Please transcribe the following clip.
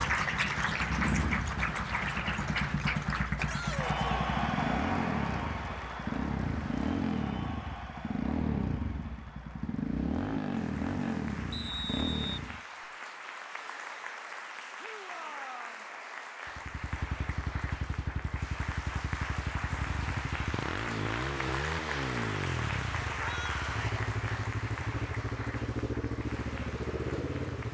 (no speech)